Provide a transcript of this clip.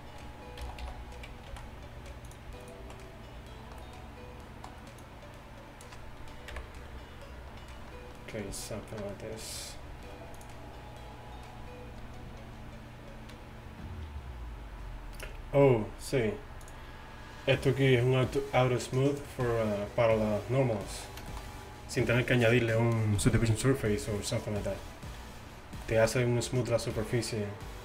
Okay, something like this. Oh, see. Esto aquí es un auto smooth para las normals, sin tener que añadirle un subdivision surface o something like that. Te hace un smooth la superficie